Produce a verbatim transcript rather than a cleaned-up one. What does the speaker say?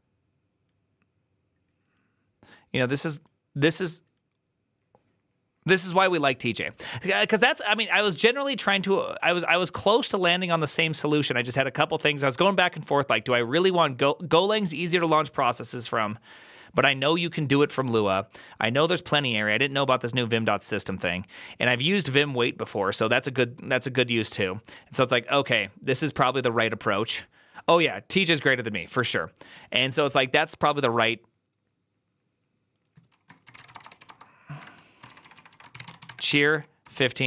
You know, this is this is this is why we like T J, because that's. I mean, I was generally trying to. I was I was close to landing on the same solution. I just had a couple things. I was going back and forth. Like, do I really want Go, Golang's easier to launch processes from? But I know you can do it from Lua. I know there's plenty area. I didn't know about this new Vim.system thing. And I've used Vim Wait before, so that's a good that's a good use too. And so it's like, okay, this is probably the right approach. Oh yeah, T J's greater than me, for sure. And so it's like, that's probably the right... Cheer, fifteen.